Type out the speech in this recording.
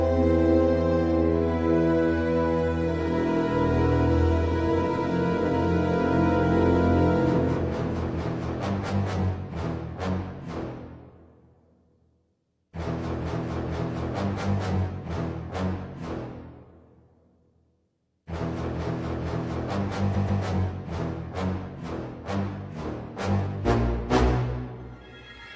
(no speech)